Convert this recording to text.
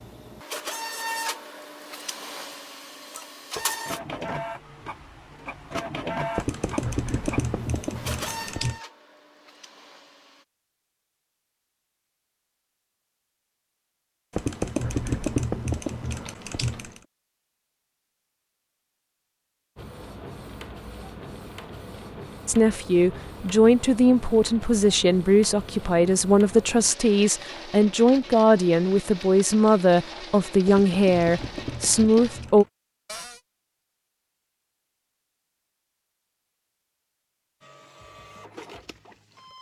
His nephew joined to the important position Bruce occupied as one of the trustees and joint guardian with the boy's mother of the young heir. Smooth